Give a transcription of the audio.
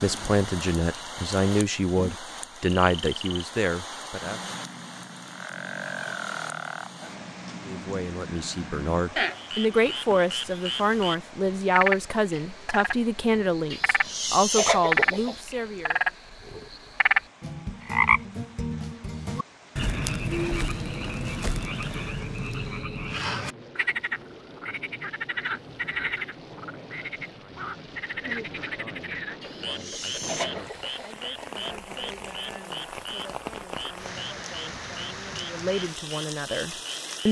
Miss Plantagenet, as I knew she would, denied that he was there, but after gave way and let me see Bernard. In the great forests of the far north lives Yowler's cousin, Tufty the Canada lynx, also called Loup Cervier. Related to one another.